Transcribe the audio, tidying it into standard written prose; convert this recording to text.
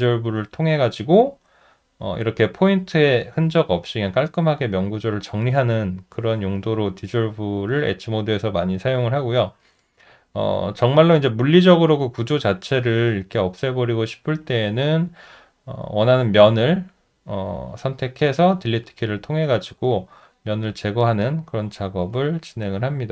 구조를 통해 가지고 이렇게 포인트의 흔적 없이 그냥 깔끔하게 명구조를 정리하는 그런 용도로 디졸브를 엣지 모드에서 많이 사용을 하고요. 정말로 이제 물리적으로 그 구조 자체를 이렇게 없애버리고 싶을 때에는 원하는 면을 선택해서 딜리트 키를 통해 가지고 면을 제거하는 그런 작업을 진행을 합니다.